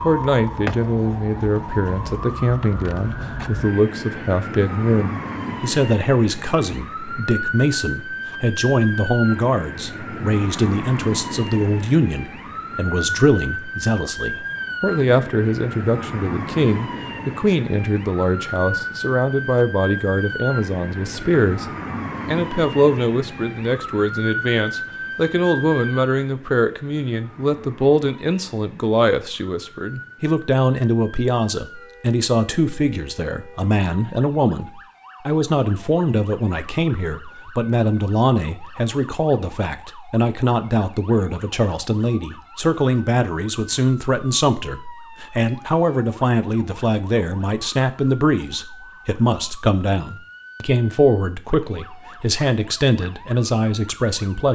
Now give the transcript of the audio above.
Toward night they generally made their appearance at the camping ground with the looks of half-dead men. He said that Harry's cousin, Dick Mason, had joined the Home Guards, raised in the interests of the old Union, and was drilling zealously. Shortly after his introduction to the king, the queen entered the large house, surrounded by a bodyguard of Amazons with spears. Anna Pavlovna whispered the next words in advance, like an old woman muttering the prayer at communion. "Let the bold and insolent Goliath," she whispered. He looked down into a piazza, and he saw 2 figures there, a man and a woman. "I was not informed of it when I came here, but Madame Delaunay has recalled the fact, and I cannot doubt the word of a Charleston lady. Circling batteries would soon threaten Sumter, and however defiantly the flag there might snap in the breeze, it must come down." He came forward quickly, his hand extended and his eyes expressing pleasure.